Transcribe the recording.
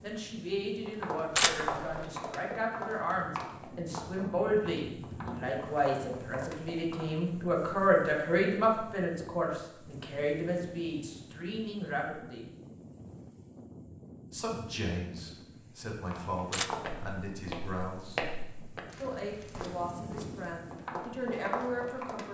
Then she waded in the water, put on his striped out for their arms, and swim boldly. Likewise, and presently they came to a current that hurried them up in its course, and carried them as weeds, streaming rapidly. "So, James," said my father, and knit his brows. Little Ike, the loss of his friend, he turned everywhere for comfort